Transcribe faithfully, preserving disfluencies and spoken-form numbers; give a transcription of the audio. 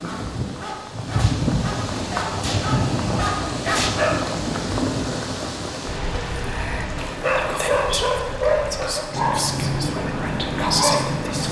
(no speech)